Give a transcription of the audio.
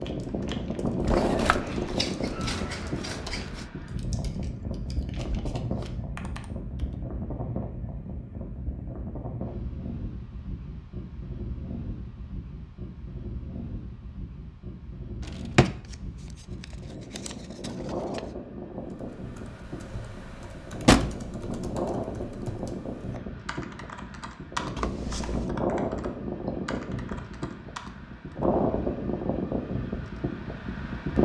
(no speech)